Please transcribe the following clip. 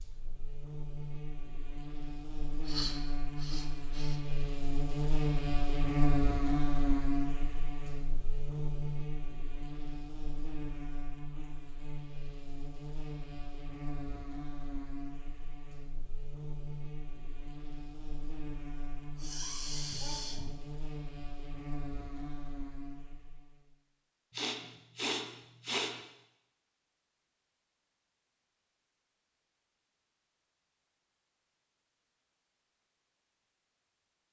(no speech)